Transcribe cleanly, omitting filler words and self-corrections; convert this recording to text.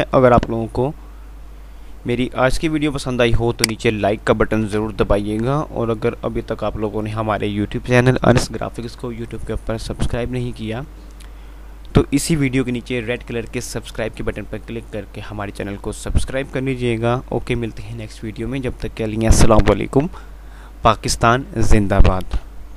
अगर आप लोगों को मेरी आज की वीडियो पसंद आई हो तो नीचे लाइक का बटन ज़रूर दबाइएगा, और अगर अभी तक आप लोगों ने हमारे यूट्यूब चैनल अनस ग्राफिक्स को यूट्यूब के ऊपर सब्सक्राइब नहीं किया तो इसी वीडियो के नीचे रेड कलर के सब्सक्राइब के बटन पर क्लिक करके हमारे चैनल को सब्सक्राइब कर लीजिएगा। ओके, मिलते हैं नेक्स्ट वीडियो में। जब तक के लिए अस्सलाम वालेकुम। पाकिस्तान जिंदाबाद।